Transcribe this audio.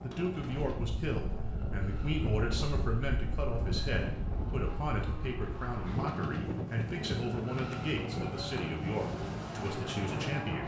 The Duke of York was killed, and the Queen ordered some of her men to cut off his head, put upon it a paper crown of mockery, and fix it over one of the gates of the city of York, which was to choose a champion.